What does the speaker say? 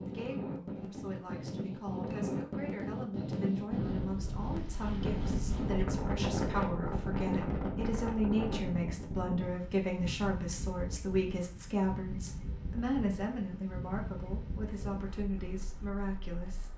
Game, so it likes to be called, has no greater element of enjoyment amongst all its high gifts than its precious power of forgetting. It is only nature makes the blunder of giving the sharpest swords the weakest scabbards. The man is eminently remarkable, with his opportunities miraculous.